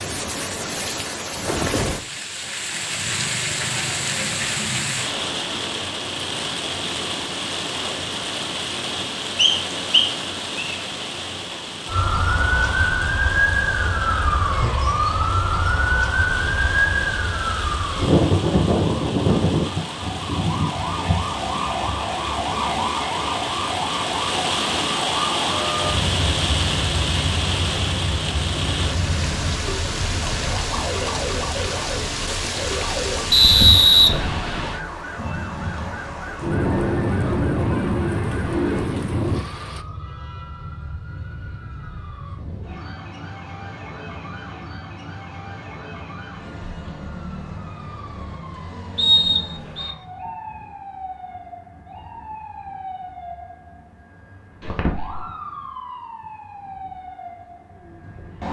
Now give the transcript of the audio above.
(no speech)